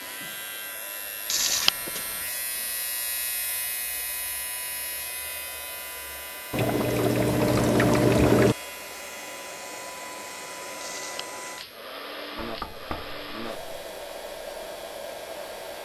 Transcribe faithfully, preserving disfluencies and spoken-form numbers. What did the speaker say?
No.